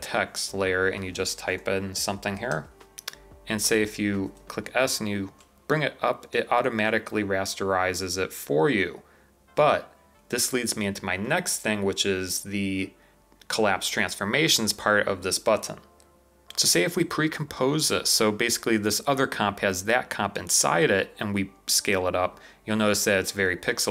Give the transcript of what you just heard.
text layer and you just type in something here, and say if you click S and you bring it up, it automatically rasterizes it for you. But this leads me into my next thing, which is the collapse transformations part of this button. So say if we pre-compose this, so basically this other comp has that comp inside it, and we scale it up, you'll notice that it's very pixelated.